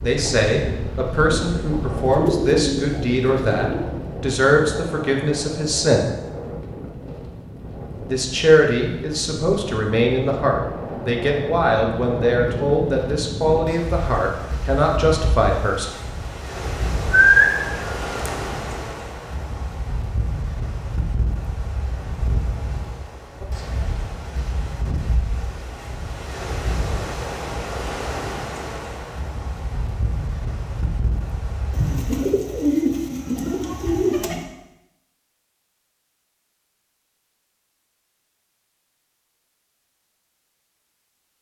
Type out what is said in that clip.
They say, a person who performs this good deed or that deserves the forgiveness of his sin. This charity is supposed to remain in the heart. They get wild when they are told that this quality of the heart cannot justify a person.